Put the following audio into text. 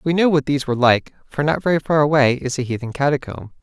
We know what these were like, for not very far away is a heathen catacomb.